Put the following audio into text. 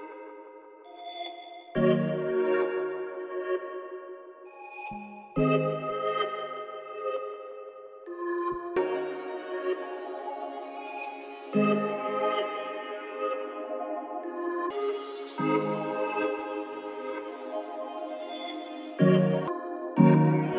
(no speech)